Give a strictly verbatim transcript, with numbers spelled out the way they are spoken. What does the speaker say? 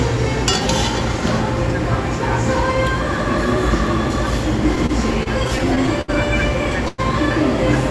(no speech)